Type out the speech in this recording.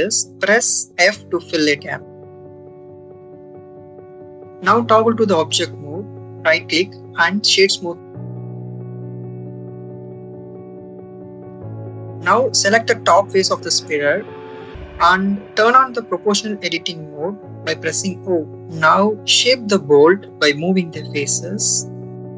press F to fill a gap. Now toggle to the object mode, right click and shade smooth. Now select the top face of the spiral and turn on the proportional editing mode by pressing O. Now shape the bolt by moving the faces.